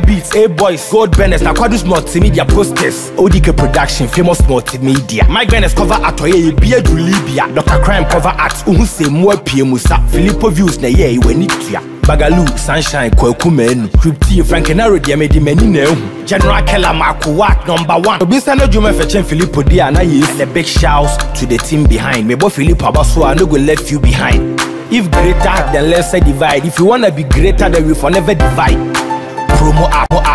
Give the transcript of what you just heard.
beats, boys, Gold Bennett, na Quadus Multimedia Posters, ODK Production, Famous Multimedia. Mike Bennett cover art oye Bia Julibia, Dr. Crime cover art Unse Mwa Piemusa, Filippo Views na ye Wenitia. Bagalu, Sunshine, Kwekumen, Crypti, Frankenaro, Diamedi Menino, General Keller Marco Watt, #1. Obisano Juma Fetchen Filippo Dia, na you. And a big shouts to the team behind me, but Filippo Abaswa, no go left you behind. If greater, then lesser divide. If you wanna be greater, then we will never divide. Promo